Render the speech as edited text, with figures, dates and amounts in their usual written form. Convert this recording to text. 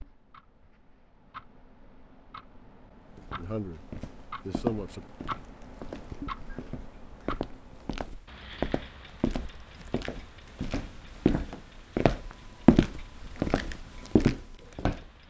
100 is somewhat